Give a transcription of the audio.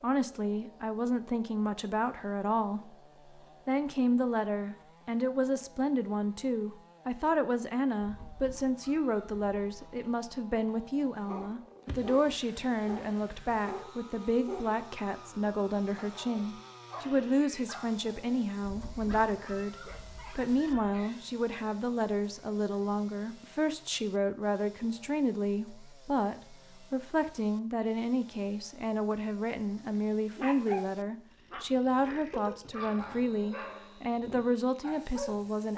Honestly, I wasn't thinking much about her at all. Then came the letter, and it was a splendid one too. I thought it was Anna, but since you wrote the letters, it must have been with you, Alma. At the door she turned and looked back, with the big black cat snuggled under her chin. She would lose his friendship anyhow, when that occurred. But meanwhile, she would have the letters a little longer. First she wrote rather constrainedly, but, reflecting that in any case Anna would have written a merely friendly letter, she allowed her thoughts to run freely, and the resulting epistle was an